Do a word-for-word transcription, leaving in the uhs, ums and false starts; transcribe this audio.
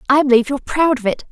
I believe you're proud of it.